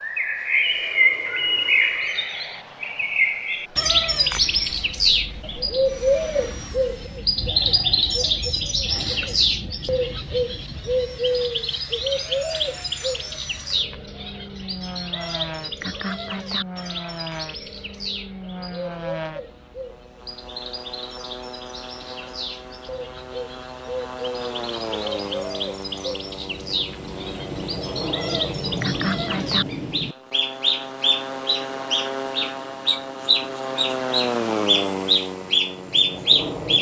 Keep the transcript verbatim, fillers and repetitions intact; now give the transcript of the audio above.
Kakak Patak. Kakak Patak.